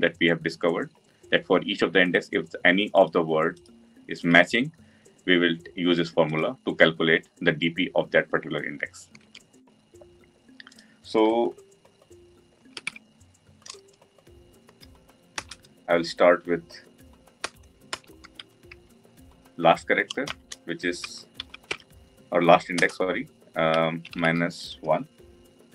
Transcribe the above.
that we have discovered, that for each of the index, if any of the word is matching, we will use this formula to calculate the DP of that particular index. So I will start with last character, which is our last index, sorry, -1.